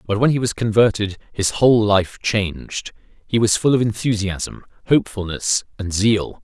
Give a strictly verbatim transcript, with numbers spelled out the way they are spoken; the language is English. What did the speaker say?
But when he was converted, his whole life changed. He was full of enthusiasm, hopefulness, and zeal.